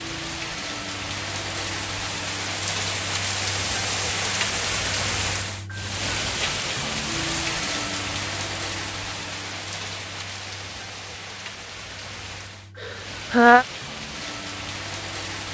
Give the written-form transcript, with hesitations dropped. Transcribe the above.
Huh?